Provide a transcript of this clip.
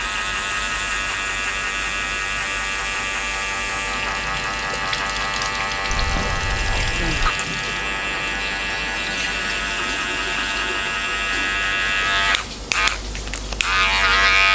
(no speech)